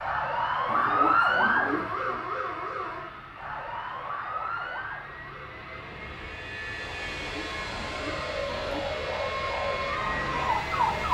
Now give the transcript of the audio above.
(no speech)